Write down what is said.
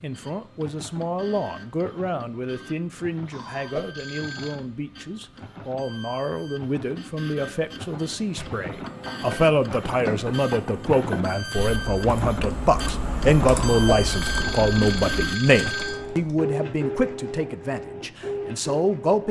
In front was a small lawn, girt round with a thin fringe of haggard and ill-grown beeches, all gnarled and withered from the effects of the sea spray. A fellow that hires another to croak a man for him for $100 ain't got no license to call nobody name. He would have been quick to take advantage, and so, gulping